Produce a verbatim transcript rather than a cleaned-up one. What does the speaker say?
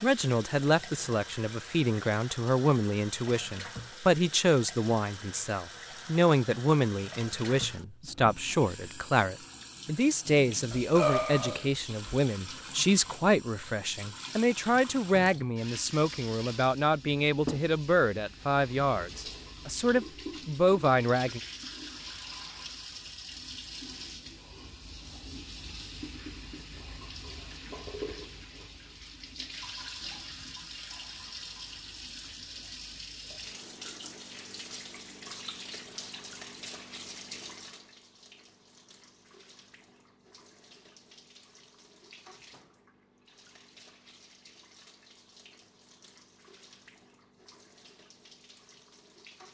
Reginald had left the selection of a feeding ground to her womanly intuition, but he chose the wine himself, knowing that womanly intuition stopped short at claret. In these days of the over-education of women, she's quite refreshing. And they tried to rag me in the smoking room about not being able to hit a bird at five yards. A sort of bovine ragging.